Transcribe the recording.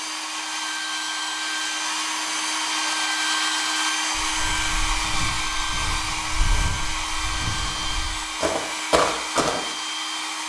(no speech)